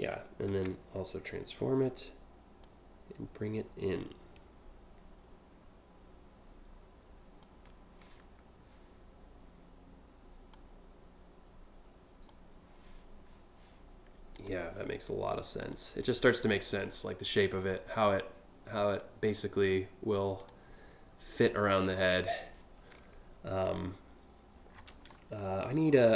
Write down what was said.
Yeah, and then also transform it and bring it in. Yeah, that makes a lot of sense. It just starts to make sense, like the shape of it, how it basically will fit around the head. I need